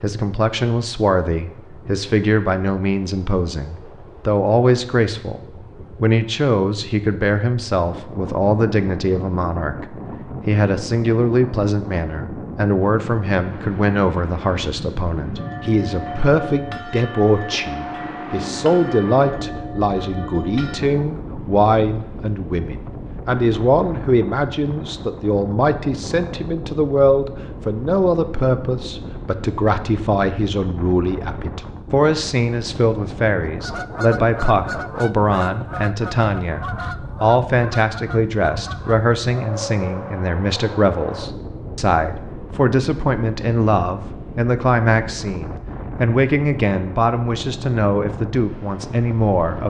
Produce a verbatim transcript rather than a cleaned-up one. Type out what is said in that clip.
His complexion was swarthy, his figure by no means imposing, though always graceful. When he chose, he could bear himself with all the dignity of a monarch. He had a singularly pleasant manner, and a word from him could win over the harshest opponent. He is a perfect debauchee. His sole delight lies in good eating, wine, and women, and is one who imagines that the Almighty sent him into the world for no other purpose but to gratify his unruly appetite. For his scene is filled with fairies, led by Puck, Oberon, and Titania, all fantastically dressed, rehearsing and singing in their mystic revels. Sighed for disappointment in love in the climax scene, and waking again, Bottom wishes to know if the Duke wants any more of